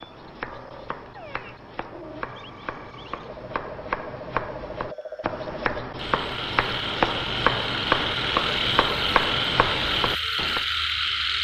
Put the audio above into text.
(no speech)